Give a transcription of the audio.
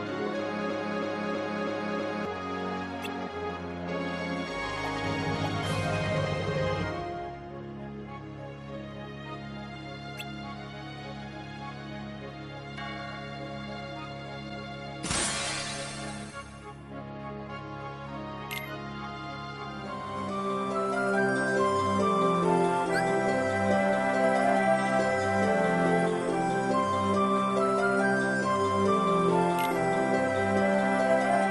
(no speech)